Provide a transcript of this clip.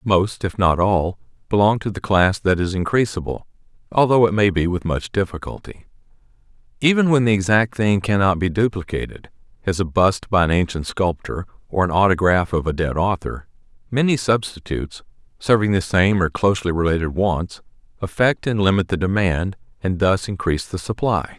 Most, if not all, belong to the class that is increasable, although it may be with much difficulty. Even when the exact thing cannot be duplicated, as a bust by an ancient sculptor or an autograph of a dead author, many substitutes, serving the same or closely related wants, affect and limit the demand and thus increase the supply.